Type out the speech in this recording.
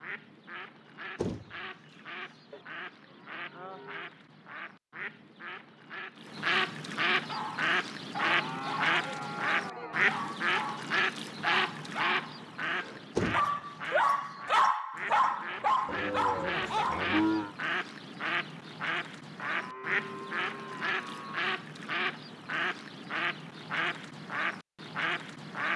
(no speech)